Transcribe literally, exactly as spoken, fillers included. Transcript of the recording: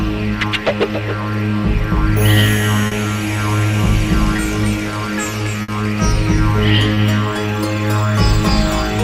(no speech)